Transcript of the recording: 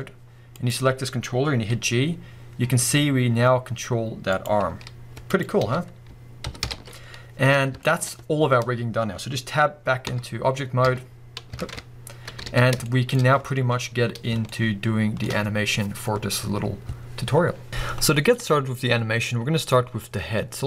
and you select this controller and you hit G, you can see we now control that arm. Pretty cool, huh? And that's all of our rigging done now. So just tab back into object mode, and we can now pretty much get into doing the animation for this little tutorial. So to get started with the animation, we're going to start with the head. So